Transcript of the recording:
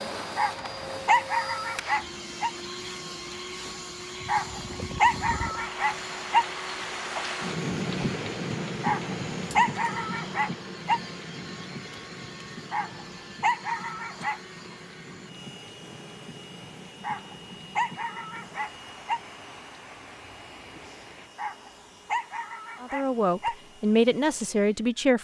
Father awoke and made it necessary to be cheerful.